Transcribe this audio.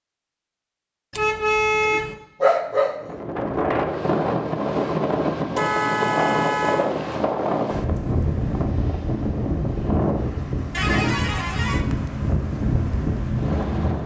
(no speech)